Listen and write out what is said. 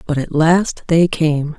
But at last they came.